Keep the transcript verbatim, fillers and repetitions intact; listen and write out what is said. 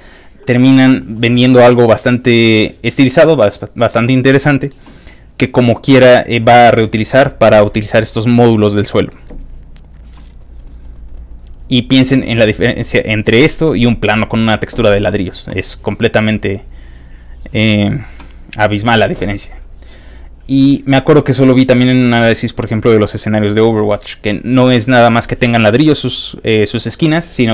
terminan vendiendo algo bastante estilizado, bastante interesante, que como quiera eh, va a reutilizar para utilizar estos módulos del suelo. Y piensen en la diferencia entre esto y un plano con una textura de ladrillos. Es completamente eh, abismal la diferencia. Y me acuerdo que eso lo vi también en un análisis, por ejemplo, de los escenarios de Overwatch, que no es nada más que tengan ladrillos sus, eh, sus esquinas, sino